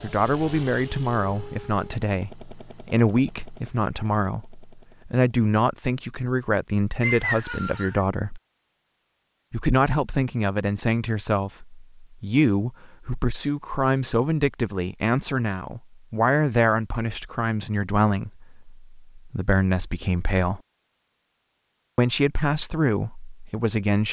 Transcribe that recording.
Your daughter will be married tomorrow, if not today. In a week, if not tomorrow. And I do not think you can regret the intended husband of your daughter. You could not help thinking of it and saying to yourself, you, who pursue crime so vindictively, answer now. Why are there unpunished crimes in your dwelling? The Baroness became pale. When she had passed through, it was again